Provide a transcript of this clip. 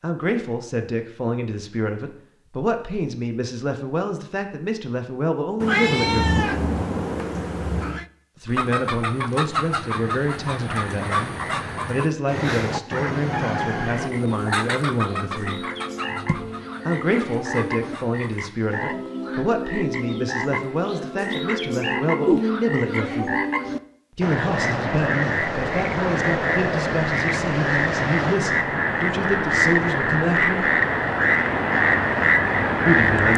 "I'm grateful," said Dick, falling into the spirit of it. "But what pains me, Mrs. Leffingwell, is the fact that Mr. Leffingwell will only nibble at your..." The three men upon whom most rested were very taciturn that night, and it is likely that extraordinary thoughts were passing in the minds of every one of the three. "I'm grateful," said Dick, falling into the spirit of it. "But what pains me, Mrs. Leffingwell, is the fact that Mr. Leffingwell will only nibble at your food. Dealing horses is bad enough, but if that boy's got the big dispatches you see he has, and he'd listen, don't you think the soldiers would come after him?"